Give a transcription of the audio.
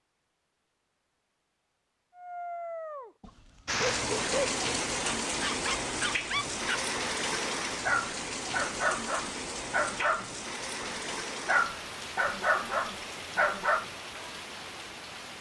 (no speech)